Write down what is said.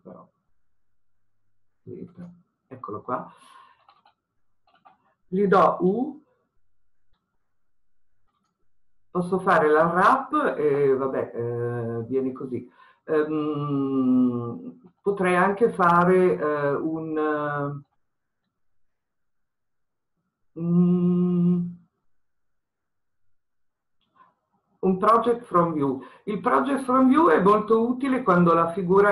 però. Eccolo qua. Gli do U, posso fare la wrap e vabbè, viene così. Potrei anche fare un project from view. Il project from view è molto utile quando la figura